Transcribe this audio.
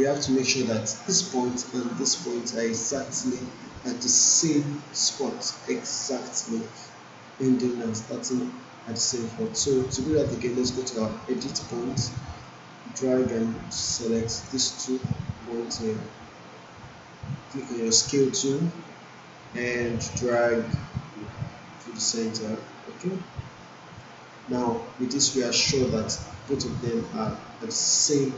we have to make sure that this point and this point are exactly at the same spot, exactly ending and starting at the same point. So to do that again, let's go to our edit points, drag and select these 2 points here, click on your scale tool and drag to the center. Okay, now with this we are sure that both of them are at the same